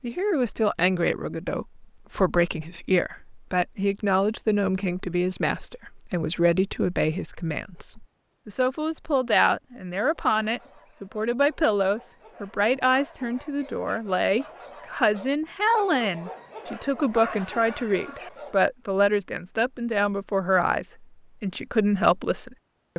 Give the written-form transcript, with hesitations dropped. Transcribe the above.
The hero was still angry at Ruggedo for breaking his ear, but he acknowledged the Gnome King to be his master, and was ready to obey his commands. The sofa was pulled out, and there upon it, supported by pillows, her bright eyes turned to the door, lay Cousin Helen! She took a book and tried to read, but the letters danced up and down before her eyes, and she couldn't help listening.